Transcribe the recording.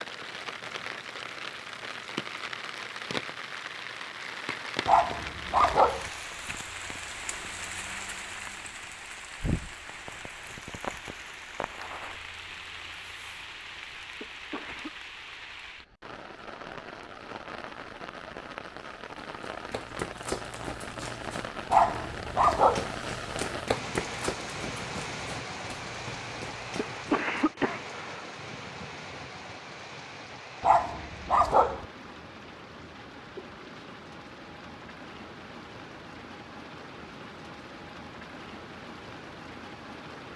(no speech)